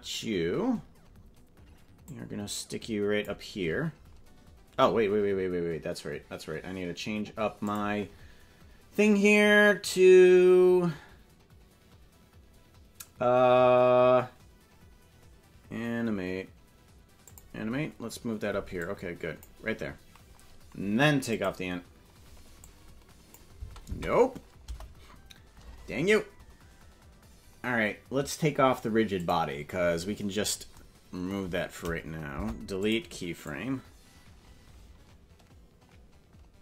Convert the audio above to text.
you. We're gonna stick you right up here. Oh, wait. That's right. I need to change up my thing here to... Animate. Let's move that up here. Okay, good. Right there. And then take off the ant. Nope. Dang you. Alright, let's take off the rigid body, because we can just remove that for right now. Delete keyframe.